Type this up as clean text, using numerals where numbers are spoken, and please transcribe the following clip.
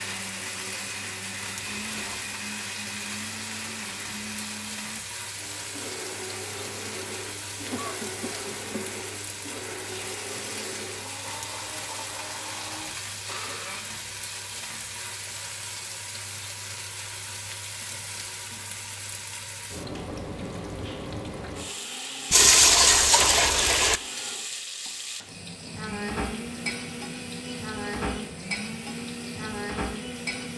(no speech)